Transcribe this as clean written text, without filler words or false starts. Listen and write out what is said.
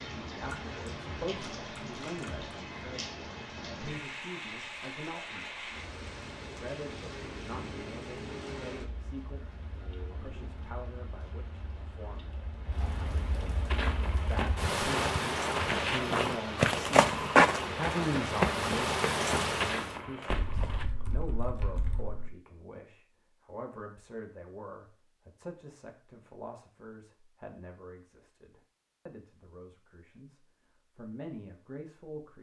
Secret precious powder by which form that having no lover of poetry can wish, however absurd they were, that such a sect of philosophers had never existed. Headed to the Rosicrucians for many a graceful